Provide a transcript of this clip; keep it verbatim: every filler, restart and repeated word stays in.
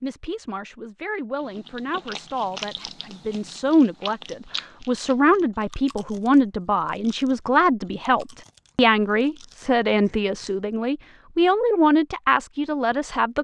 Miss Peasemarsh was very willing, for now her stall, that had been so neglected, was surrounded by people who wanted to buy, and she was glad to be helped. "Be angry," said Anthea soothingly. "We only wanted to ask you to let us have the